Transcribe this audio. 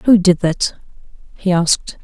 "Who did that?" he asked.